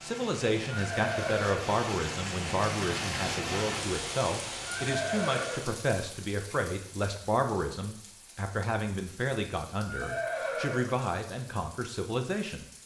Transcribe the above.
Civilization has got the better of barbarism when barbarism had the world to itself. It is too much to profess to be afraid lest barbarism, after having been fairly got under, should revive and conquer civilization.